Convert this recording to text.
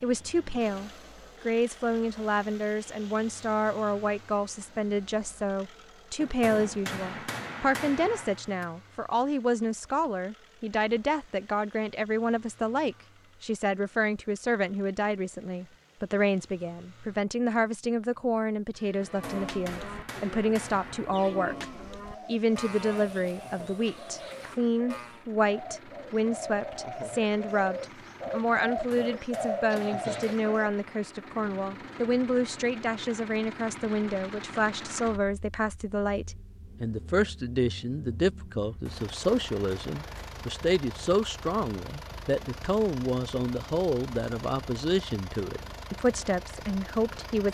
It was too pale, grays flowing into lavenders, and one star or a white gull suspended just so, too pale as usual. Parfen Denisich now, for all he was no scholar, he died a death that God grant every one of us the like, she said, referring to a servant who had died recently. But the rains began, preventing the harvesting of the corn and potatoes left in the field, and putting a stop to all work, even to the delivery of the wheat. Clean, white, wind-swept, sand-rubbed, a more unpolluted piece of bone existed nowhere on the coast of Cornwall. The wind blew straight dashes of rain across the window, which flashed silver as they passed through the light. In the first edition, the difficulties of socialism were stated so strongly that the tone was on the whole that of opposition to it. Footsteps, and hoped he was